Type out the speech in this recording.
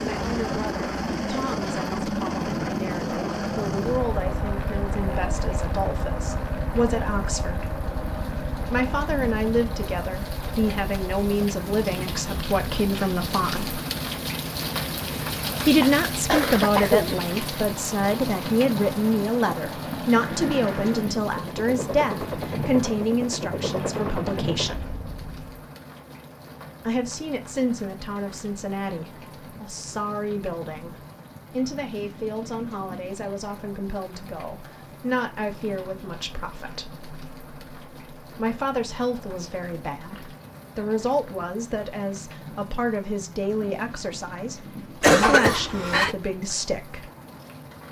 My older brother, Tom, as I must call him in my narrative, for the world I think knows him best as Adolphus, was at Oxford. My father and I lived together, he having no means of living except what came from the farm. He did not speak about it at length, but said that he had written me a letter, not to be opened until after his death, containing instructions for publication. I have seen it since in the town of Cincinnati, a sorry building. Into the hayfields on holidays I was often compelled to go, not, I fear, with much profit. My father's health was very bad. The result was that as a part of his daily exercise, he thrashed me with a big stick.